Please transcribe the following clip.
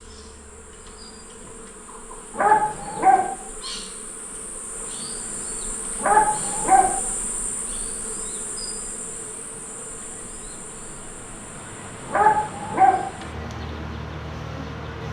(no speech)